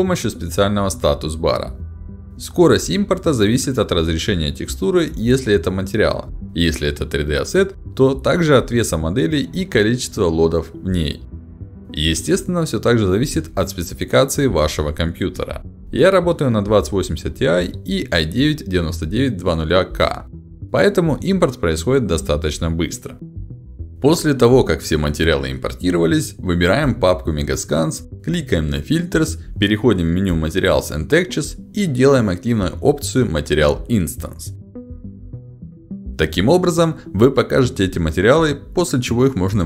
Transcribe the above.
с помощью специального статус-бара. Скорость импорта зависит от разрешения текстуры, если это материала. Если это 3D-ассет, то также от веса модели и количества лодов в ней. Естественно, все также зависит от спецификации вашего компьютера. Я работаю на 2080 Ti и i9-9920K, поэтому импорт происходит достаточно быстро. После того, как все материалы импортировались, выбираем папку Megascans, кликаем на Filters, переходим в меню Materials and Textures и делаем активную опцию Material Instance. Таким образом, вы покажете эти материалы, после чего их можно